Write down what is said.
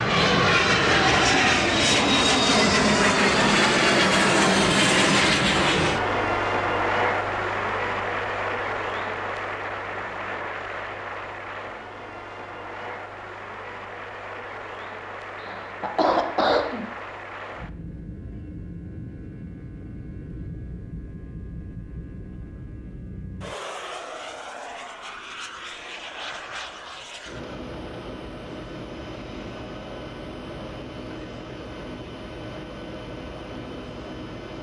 (no speech)